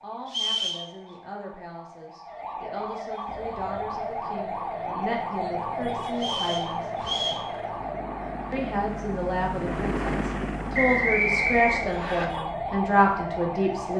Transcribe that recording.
All happened as in the other palaces. The eldest of the daughters of the king met him with courtesy and tidings. 3 heads in the lap of the princess told her to scratch them for him, and dropped into a deep sleep.